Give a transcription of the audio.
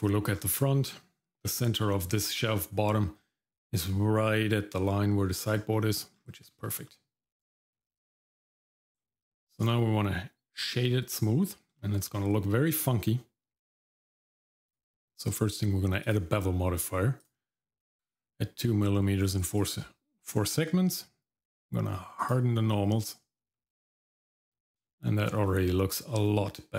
If we look at the front, the center of this shelf bottom is right at the line where the sideboard is, which is perfect. So now we want to shade it smooth, and it's going to look very funky. So first thing, we're going to add a bevel modifier at 2 millimeters in 4 segments. I'm going to harden the normals, and that already looks a lot better.